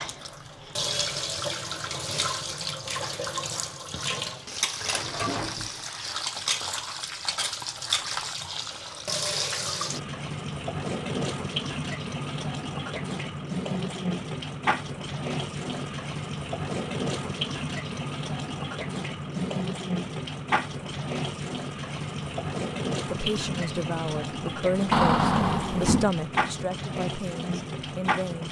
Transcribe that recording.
The patient was devoured with burning thirst, the stomach distracted by pains, in vain